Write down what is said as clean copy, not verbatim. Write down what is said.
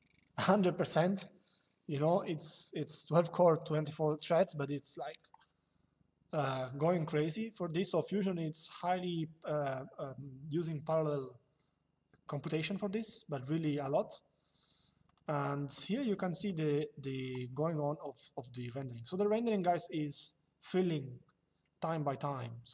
100%. You know, it's 12 core, 24 threads, but it's like going crazy for this. So Fusion, it's highly using parallel computation for this, but really a lot. And here you can see the going on of the rendering. So the rendering, guys, is filling time by time.